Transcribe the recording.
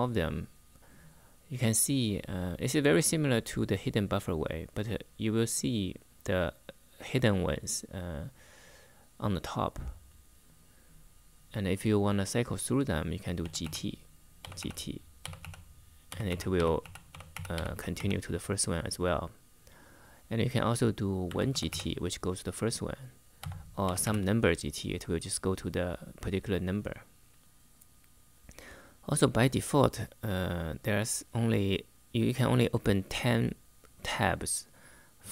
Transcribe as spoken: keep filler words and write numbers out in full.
of them, you can see uh, it's very similar to the hidden buffer way, but uh, you will see the hidden ones uh, on the top. And if you want to cycle through them, you can do G T, G T, and it will uh, continue to the first one as well. And you can also do one G T, which goes to the first one, or some number G T, it will just go to the particular number. Also, by default, uh, there's only you can only open ten tabs